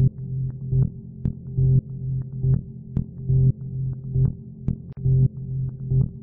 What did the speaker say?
(no speech)